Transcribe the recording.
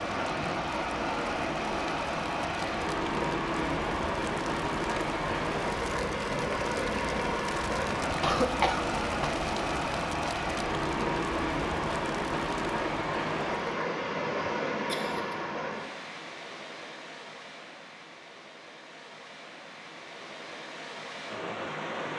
(no speech)